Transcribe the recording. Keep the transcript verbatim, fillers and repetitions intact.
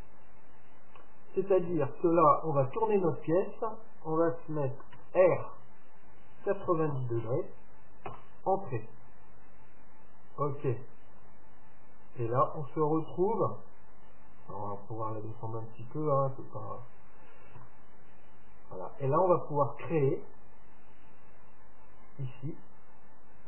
C'est-à-dire que là, on va tourner notre pièce, on va se mettre R quatre-vingt-dix degrés, entrée. OK. Et là, on se retrouve, alors on va pouvoir la descendre un petit peu, hein, c'est pas... Voilà. Et là, on va pouvoir créer, ici,